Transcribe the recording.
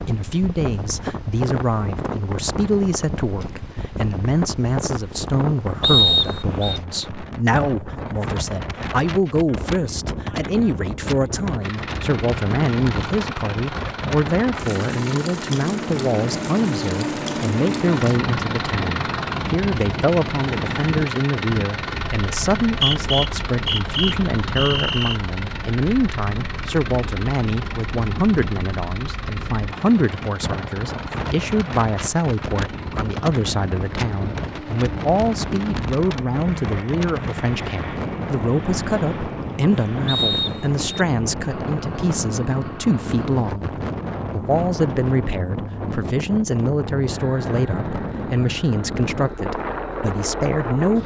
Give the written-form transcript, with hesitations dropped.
In a few days, these arrived and were speedily set to work, and immense masses of stone were hurled at the walls. "Now," Walter said, "I will go first, at any rate for a time." Sir Walter Manny, with his party, were therefore enabled to mount the walls unobserved and make their way into the town. Here they fell upon the defenders in the rear, and the sudden onslaught spread confusion and terror among them. In the meantime, Sir Walter Manny, with 100 men-at-arms and 500 horse archers, issued by a sally-port on the other side of the town, and with all speed rode round to the rear of the French camp. The rope was cut up and unraveled, and the strands cut into pieces about 2 feet long. The walls had been repaired, provisions and military stores laid up, and machines constructed. But he spared no